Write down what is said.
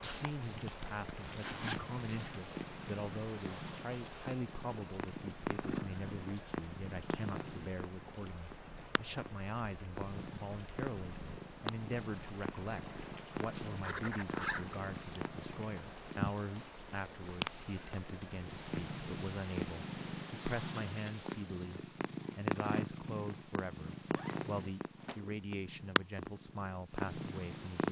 scene has just passed in such uncommon interest that although it is highly probable that these papers may never reach you, yet I cannot forbear recording it. I shut my eyes involuntarily and endeavored to recollect what were my duties with regard to this destroyer. An hour afterwards he attempted again to speak, but was unable. He pressed my hand feebly, and his eyes closed forever, while the irradiation of a gentle smile passed away from his